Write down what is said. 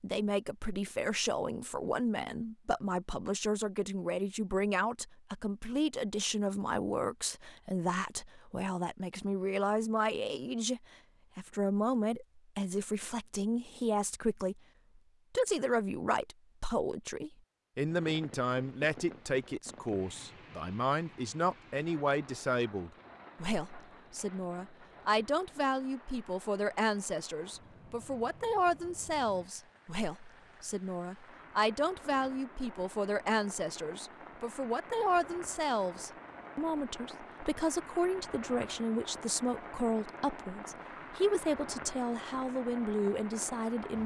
They make a pretty fair showing for one man, but my publishers are getting ready to bring out a complete edition of my works, and that makes me realize my age." After a moment, as if reflecting, he asked quickly, "Does either of you write poetry?" "In the meantime, let it take its course. Thy mind is not any way disabled." "Well," said Nora, "I don't value people for their ancestors, but for what they are themselves." "Well," said Nora, "I don't value people for their ancestors, but for what they are themselves." Thermometers, because according to the direction in which the smoke curled upwards, he was able to tell how the wind blew and decided in